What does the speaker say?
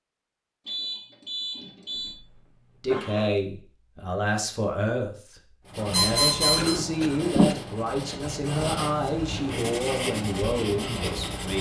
Decay, alas for earth, for never shall we see that brightness in her eye she bore when woe was free.